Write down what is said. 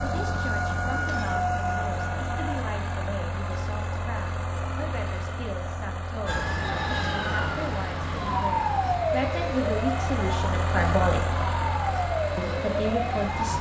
Discharged from the mouth and nose is to be wiped away with a soft rag, or better still, Santoe, which is afterwards to be burned, wetted with a weak solution of carbolic, that they record to